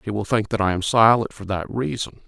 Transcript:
He will think that I am silent for that reason.